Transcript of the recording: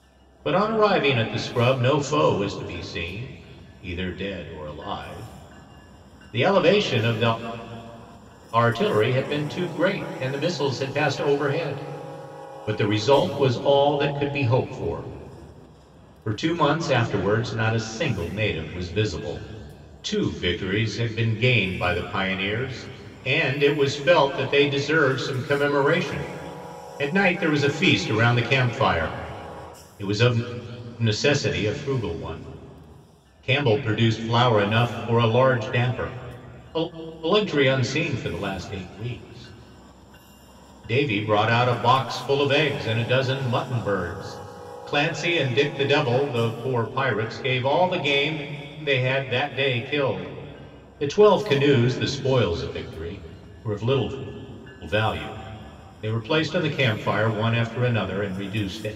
But on arriving at the scrub, no foe was to be seen, either dead or alive. The elevation of the artillery had been too great, and the missiles had passed overhead. But the result was all that could be hoped for. For 2 months afterwards, not a single native was visible. 2 victories had been gained by the pioneers, and it was felt that they deserved some commemoration. At night there was a feast around the campfire. It was of necessity a frugal one. Campbell produced flour enough for a large damper, a luxury unseen for the last 8 weeks. Davy brought out a box full of eggs and a dozen mutton birds. Clancy and Dick the Devil, the poor pirates, gave all the game they had that day killed. The 12 canoes, the spoils of victory, were of little value. They were placed on the campfire one after another and reduced to